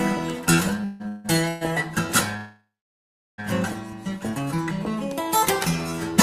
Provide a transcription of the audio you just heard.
(no speech)